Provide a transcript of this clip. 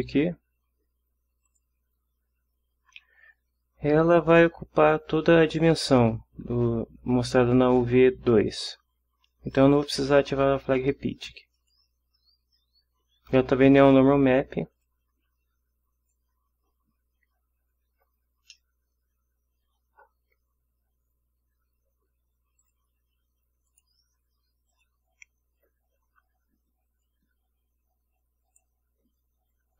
aqui. Ela vai ocupar toda a dimensão mostrada na UV2. Então eu não vou precisar ativar a flag repeat aqui. Eu também tenho um normal map.